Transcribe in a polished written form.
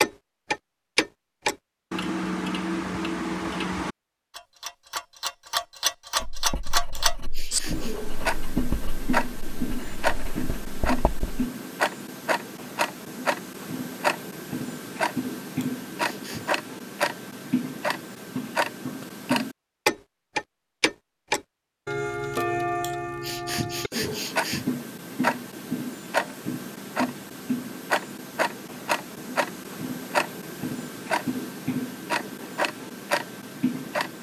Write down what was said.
(no speech)